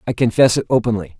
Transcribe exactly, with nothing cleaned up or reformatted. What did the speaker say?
I confess it openly.